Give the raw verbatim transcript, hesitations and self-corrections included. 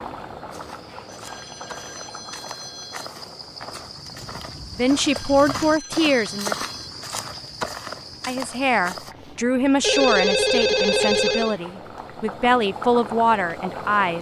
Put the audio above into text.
Then she poured forth tears and by his hair, drew him ashore in a state of insensibility, with belly full of water and eyes